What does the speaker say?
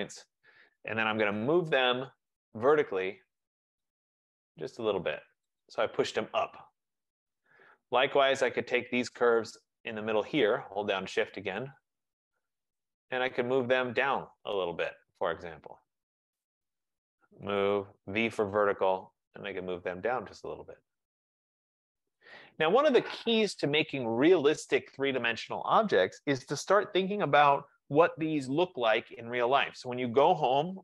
and then I'm going to move them vertically just a little bit. So I pushed them up. Likewise, I could take these curves in the middle here, hold down Shift again, and I could move them down a little bit, for example. Move V for vertical, and I can move them down just a little bit. Now, one of the keys to making realistic three-dimensional objects is to start thinking about what these look like in real life. So when you go home